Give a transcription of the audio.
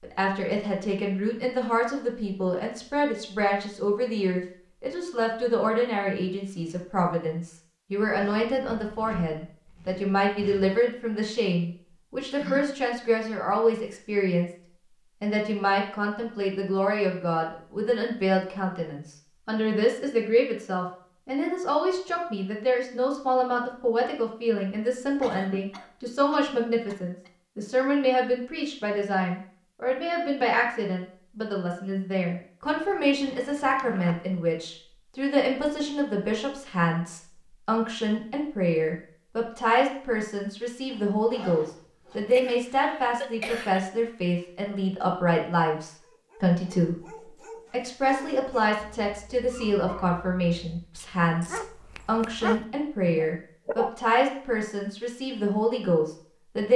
After it had taken root in the hearts of the people and spread its branches over the earth, it was left to the ordinary agencies of providence. You were anointed on the forehead, that you might be delivered from the shame which the first transgressor always experienced, and that you might contemplate the glory of God with an unveiled countenance. Under this is the grave itself, and it has always struck me that there is no small amount of poetical feeling in this simple ending to so much magnificence. The sermon may have been preached by design, or it may have been by accident, but the lesson is there. Confirmation is a sacrament in which, through the imposition of the bishop's hands, unction, and prayer, baptized persons receive the Holy Ghost, that they may steadfastly profess their faith and lead upright lives. 22. Expressly applies the text to the seal of confirmation. Hands, unction, and prayer, baptized persons receive the Holy Ghost,